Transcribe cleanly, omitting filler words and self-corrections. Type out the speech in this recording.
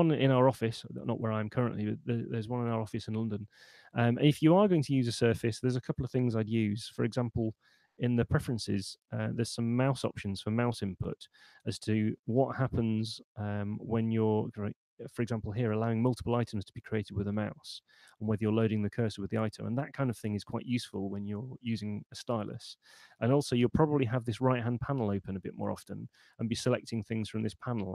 in our office, not where I'm currently, but there's one in our office in London. If you are going to use a Surface, there's a couple of things I'd use. For example, in the preferences, there's some mouse options for mouse input as to what happens when you're, for example, here, allowing multiple items to be created with a mouse, and whether you're loading the cursor with the item. And that kind of thing is quite useful when you're using a stylus. And also, you'll probably have this right-hand panel open a bit more often and be selecting things from this panel.